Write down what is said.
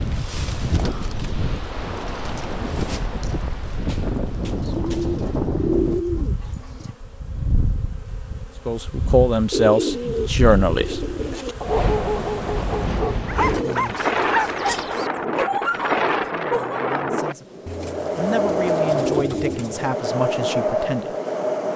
Those who call themselves journalists. Never really enjoyed Dickens half as much as she pretended.